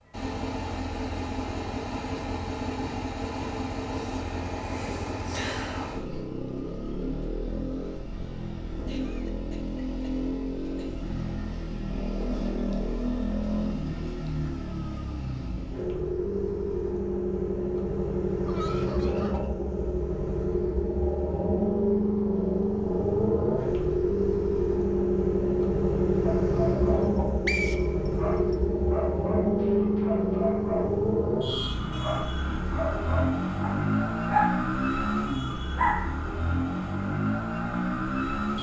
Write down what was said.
(no speech)